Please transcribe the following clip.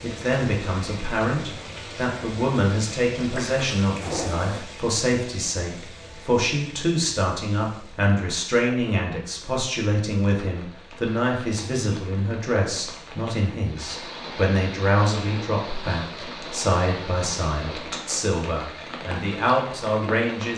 It then becomes apparent that the woman has taken possession of his life for safety's sake, for she too starting up and restraining and expostulating with him, the knife is visible in her dress, not in his, when they drowsily drop back, side by side, silver, and the Alps are ranges